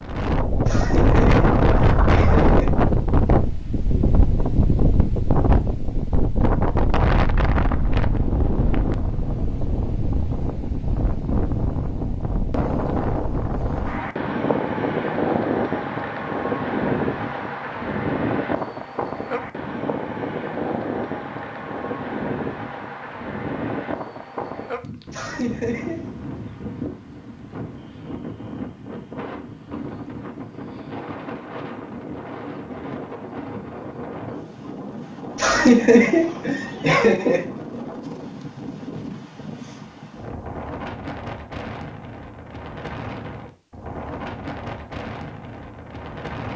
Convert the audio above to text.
(no speech)